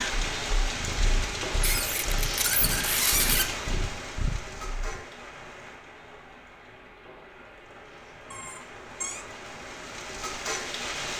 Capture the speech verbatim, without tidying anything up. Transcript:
(no speech)